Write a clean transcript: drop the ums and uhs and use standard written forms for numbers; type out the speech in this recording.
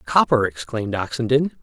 "Copper!" exclaimed Oxenden.